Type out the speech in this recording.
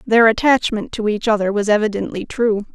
Their attachment to each other was evidently true.